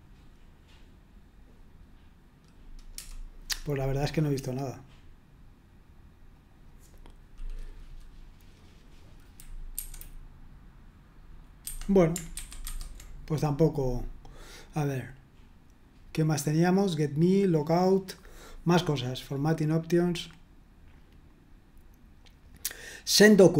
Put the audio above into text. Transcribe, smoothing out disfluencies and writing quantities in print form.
Pues la verdad es que no he visto nada. Bueno, pues tampoco. A ver, ¿qué más teníamos? Get me, lockout, más cosas, formatting options, Sendoku.